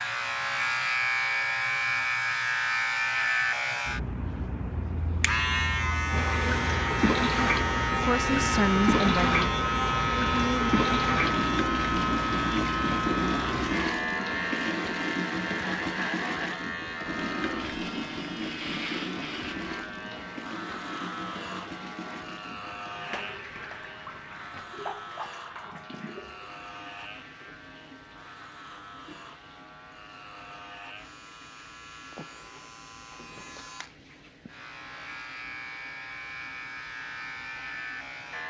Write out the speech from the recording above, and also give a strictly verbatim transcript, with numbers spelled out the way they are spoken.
Courses, sermons, and writings.